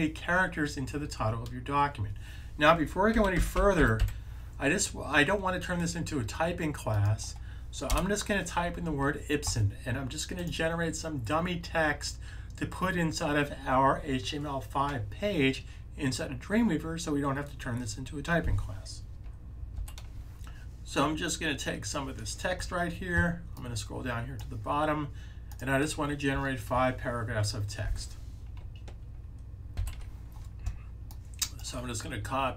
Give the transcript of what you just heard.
characters into the title of your document. Now, before I go any further, I don't want to turn this into a typing class, so I'm just going to type in the word Ipsen, and I'm just going to generate some dummy text to put inside of our HTML5 page inside of Dreamweaver, so we don't have to turn this into a typing class. So I'm just going to take some of this text right here. I'm going to scroll down here to the bottom, and I just want to generate 5 paragraphs of text. So I'm just going to copy